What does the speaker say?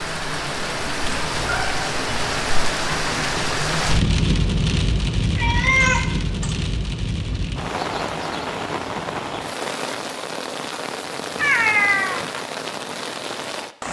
(no speech)